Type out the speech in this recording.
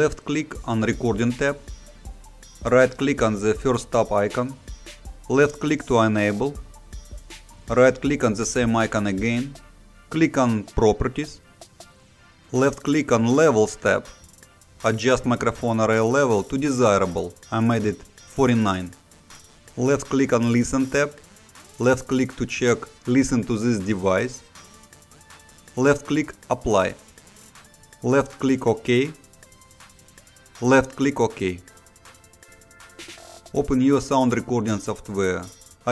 Left click on Recording tab, right click on the first stop icon, left click to enable, right click on the same icon again, click on Properties, left click on Levels tab, adjust microphone array level to desirable, I made it 49. Left click on Listen tab, left click to check Listen to this device, left click Apply, left click OK, left click OK. Open your sound recording software.